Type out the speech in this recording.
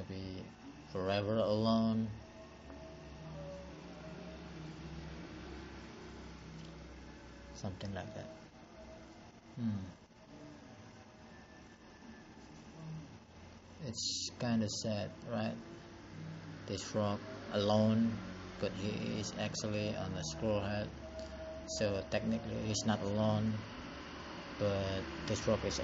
Be forever alone. Something like that. It's kind of sad, right? This frog alone, but he is actually on a squirrel head, so technically he's not alone, but this frog is